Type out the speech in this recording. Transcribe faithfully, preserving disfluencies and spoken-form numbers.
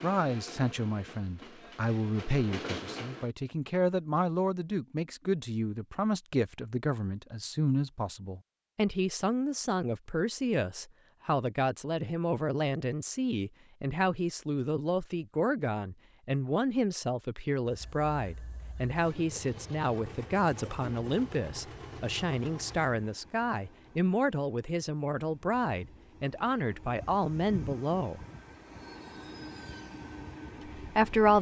Rise, Sancho my friend, I will repay your courtesy by taking care that my lord the Duke makes good to you the promised gift of the government as soon as possible." And he sung the song of Perseus, how the gods led him over land and sea, and how he slew the loathly Gorgon and won himself a peerless bride, and how he sits now with the gods upon Olympus, a shining star in the sky, immortal with his immortal bride, and honored by all men below. After all